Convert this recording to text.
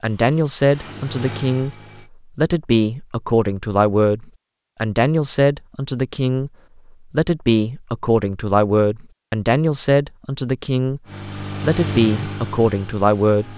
And Daniel said unto the king, Let it be according to thy word. And Daniel said unto the king, Let it be according to thy word. And Daniel said unto the king, Let it be according to thy word.